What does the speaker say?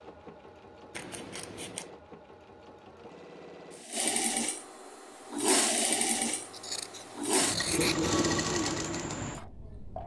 (no speech)